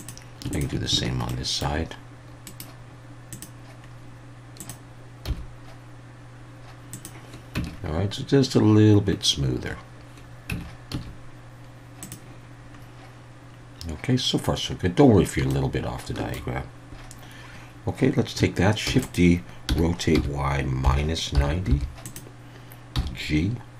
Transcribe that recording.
I can do the same on this side. Alright, so just a little bit smoother. Okay, so far so good. Don't worry if you're a little bit off the diagram. Okay, let's take that. Shift D, rotate Y -90. G,